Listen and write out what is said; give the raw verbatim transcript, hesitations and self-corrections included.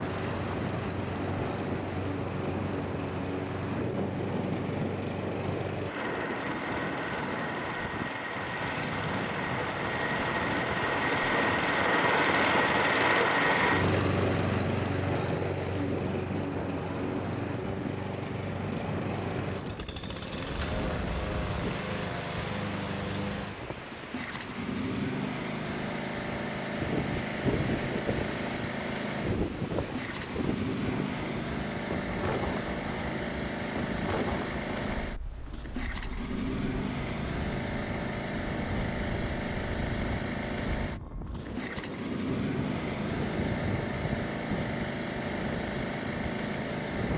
(no speech)